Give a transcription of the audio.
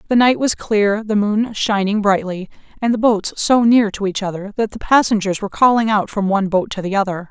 The night was clear, the moon shining brightly, and the boats so near to each other that the passengers were calling out from one boat to the other.